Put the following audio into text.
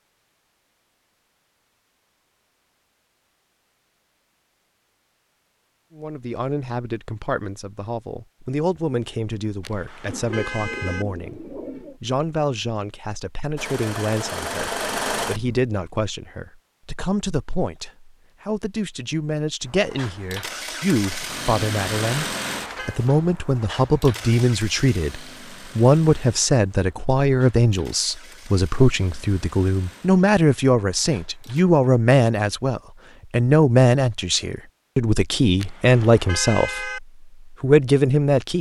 One of the uninhabited compartments of the hovel, when the old woman came to do the work at 7 o'clock in the morning, Jean Valjean cast a penetrating glance on her, but he did not question her. To come to the point, how the deuce did you manage to get in here, you, Father Madeleine? At the moment when the hubbub of demons retreated, one would have said that a choir of angels was approaching through the gloom. No matter if you are a saint, you are a man as well, and no man enters here with a key and like himself. Who had given him that key?